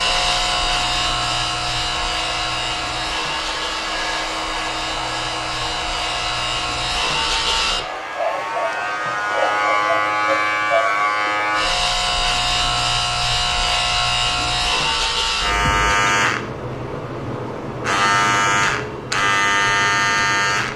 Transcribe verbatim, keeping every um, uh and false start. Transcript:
(no speech)